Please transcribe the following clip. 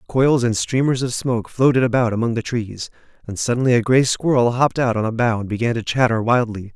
Coils and streamers of smoke floated about among the trees, and suddenly a gray squirrel hopped out on a bough and began to chatter wildly.